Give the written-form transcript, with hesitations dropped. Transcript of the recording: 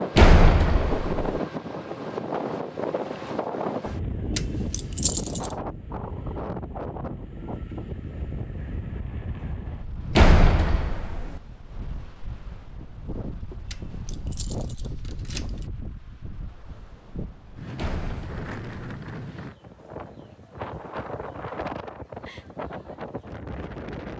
(no speech)